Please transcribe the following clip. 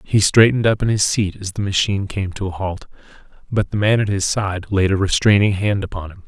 He straightened up in his seat as the machine came to a halt, but the man at his side laid a restraining hand upon him.